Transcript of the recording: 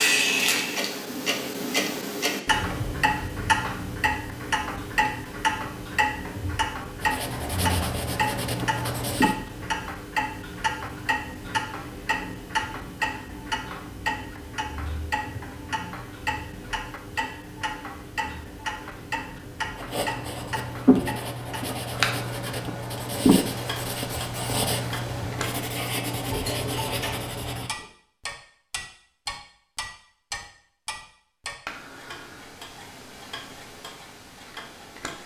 (no speech)